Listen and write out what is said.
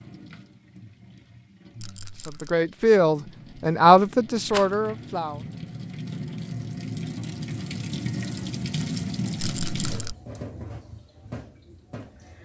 of the great field, and out of the disorder of flowers.